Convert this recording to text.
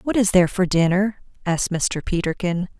"What is there for dinner?" asked Mr. Peterkin.